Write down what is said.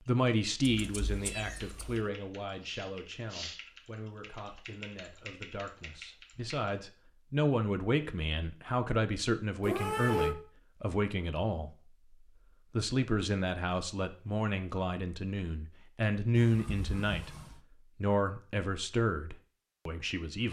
The mighty steed was in the act of clearing a wide, shallow channel when we were caught in the net of the darkness. Besides, no one would wake me, and how could I be certain of waking early, of waking at all? The sleepers in that house let morning glide into noon, and noon into night, nor ever stirred, knowing she was evil.